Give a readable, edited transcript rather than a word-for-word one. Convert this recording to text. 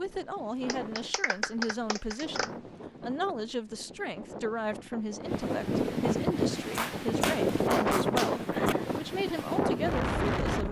With it all, he had an assurance in his own position, a knowledge of the strength derived from his intellect, his industry, his rank, and his wealth, which made him altogether fearless of